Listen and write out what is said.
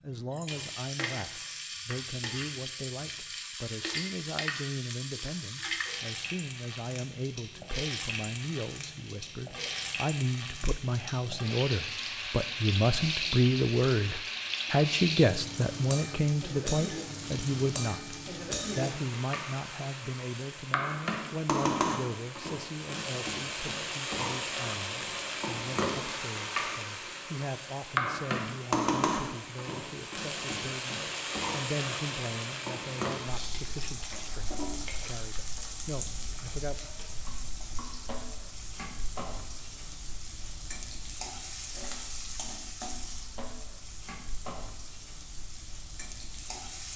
As long as I'm left, they can do what they like. But as soon as I gain an independence, as soon as I am able to pay for my meals," he whispered, "I mean to put my house in order. But you mustn't breathe a word." Had she guessed that when it came to the point that he would not, that he might not have been able to marry her? When lunch was over, Cissy and Elsie took each other's arms and went upstairs together. He had often said he had no pity for those who accepted burdens and then complained that they had not sufficient strength to carry them. No, I forgot.